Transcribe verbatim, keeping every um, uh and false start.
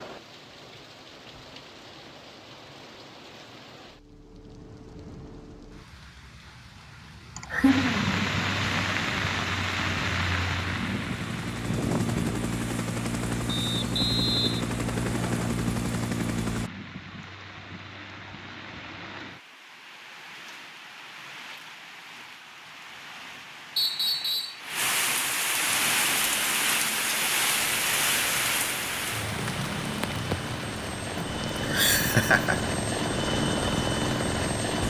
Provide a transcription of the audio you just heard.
Ha ha ha.